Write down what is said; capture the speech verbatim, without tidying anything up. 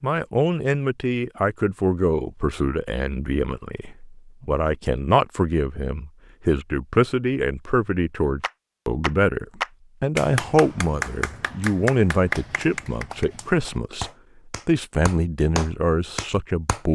My own enmity I could forego, pursued Anne vehemently. What I cannot forgive him, his duplicity and perfidy towards the better. And I hope, Mother, you won't invite the Chipmunks at Christmas. These family dinners are such a bore.